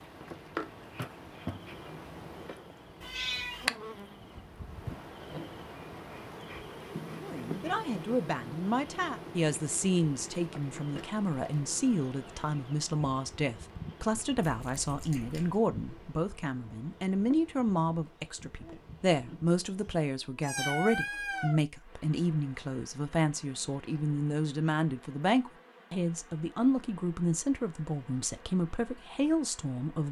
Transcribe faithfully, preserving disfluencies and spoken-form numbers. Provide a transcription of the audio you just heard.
Did I had to abandon my tab? He has the scenes taken from the camera and sealed at the time of Mister Lamar's death. Clustered about, I saw Enid and Gordon, both cameramen, and a miniature mob of extra people. There, most of the players were gathered already, in makeup and evening clothes of a fancier sort even than those demanded for the banquet. Heads of the unlucky group in the center of the ballroom set came a perfect hailstorm of